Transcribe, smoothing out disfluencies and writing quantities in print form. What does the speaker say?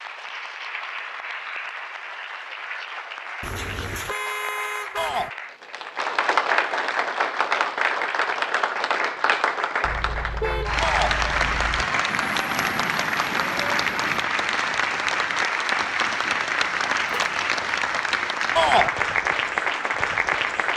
(no speech)